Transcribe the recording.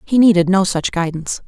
He needed no such guidance.